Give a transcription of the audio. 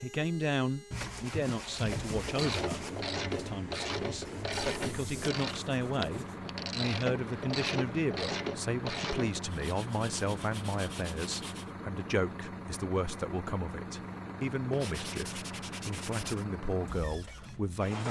He came down, we dare not say to watch over this time of sickness, but because he could not stay away when he heard of the condition of Dearbrook. Say what you please to me on myself and my affairs, and a joke is the worst that will come of it. Even more mischief in flattering the poor girl with vain